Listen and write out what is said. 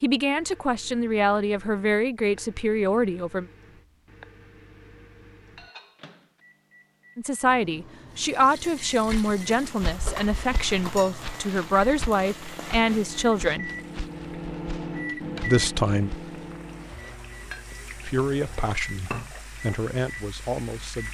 He began to question the reality of her very great superiority over in society. She ought to have shown more gentleness and affection both to her brother's wife and his children. This time, fury of passion, and her aunt was almost subdued.